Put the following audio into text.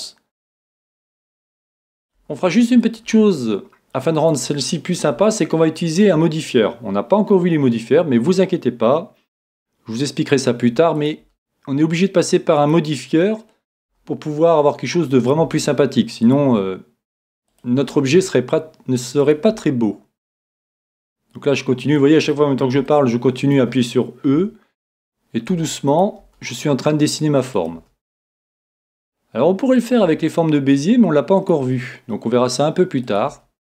On fera juste une petite chose afin de rendre celle-ci plus sympa, c'est qu'on va utiliser un modifieur. On n'a pas encore vu les modifieurs, mais vous inquiétez pas. Je vous expliquerai ça plus tard, mais on est obligé de passer par un modifieur pour pouvoir avoir quelque chose de vraiment plus sympathique. Sinon, notre objet ne serait pas très beau. Donc là, je continue. Vous voyez, à chaque fois, en même temps que je parle, je continue à appuyer sur E. Et tout doucement, je suis en train de dessiner ma forme. Alors, on pourrait le faire avec les formes de Bézier, mais on ne l'a pas encore vu. Donc, on verra ça un peu plus tard.